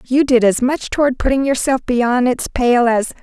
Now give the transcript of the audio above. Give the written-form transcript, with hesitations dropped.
You did as much toward putting yourself beyond its pale as